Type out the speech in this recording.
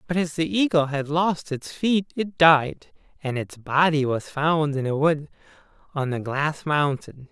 But as the eagle had lost its feet, it died, and its body was found in a wood on the Glass Mountain.